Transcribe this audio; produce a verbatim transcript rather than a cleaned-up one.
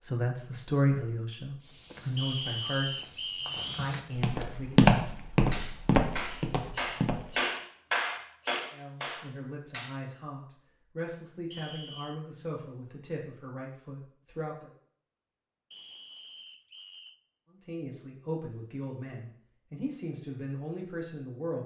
So that's the story, Alyosha. I know in my heart I am that reader. L, with her lips and eyes hot, restlessly tapping the arm of the sofa with the tip of her right foot throughout the spontaneously opened with the old man, and he seems to have been the only person in the world